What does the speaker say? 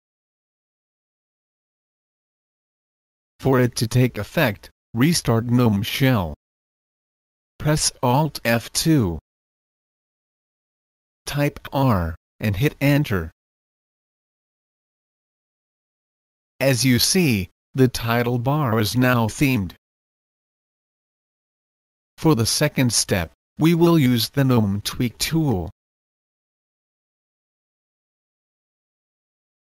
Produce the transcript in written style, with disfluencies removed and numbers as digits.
For it to take effect, restart GNOME shell. Press Alt F2. Type R, and hit Enter. As you see, the title bar is now themed. For the second step, we will use the GNOME Tweak tool.